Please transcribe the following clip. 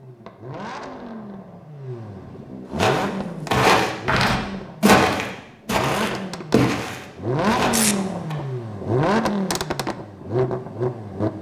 (no speech)